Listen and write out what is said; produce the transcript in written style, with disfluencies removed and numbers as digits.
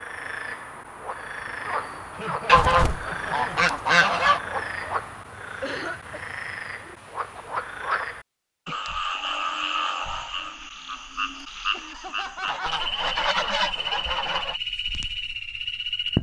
(no speech)